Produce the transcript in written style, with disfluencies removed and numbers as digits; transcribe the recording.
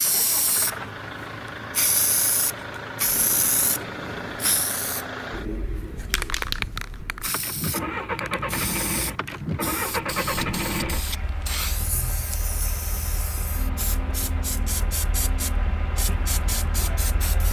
(no speech)